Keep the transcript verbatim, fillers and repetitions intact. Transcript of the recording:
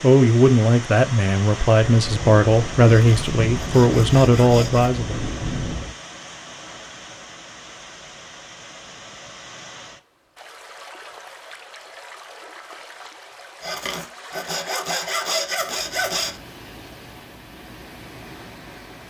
"Oh, you wouldn't like that, ma'am," replied Missus Bartle, rather hastily, for it was not at all advisable.